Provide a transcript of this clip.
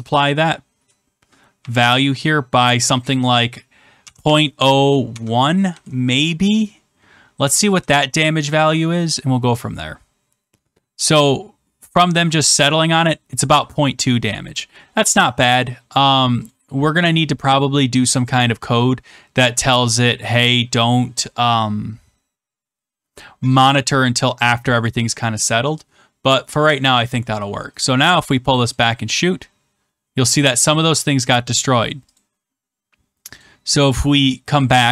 multiply that value here by something like 0.01, maybe. Let's see what that damage value is, and we'll go from there. So from them just settling on it, it's about 0.2 damage. That's not bad. We're going to need to probably do some kind of code that tells it, hey, don't monitor until after everything's kind of settled. But for right now, I think that'll work. So now if we pull this back and shoot, you'll see that some of those things got destroyed. So if we come back,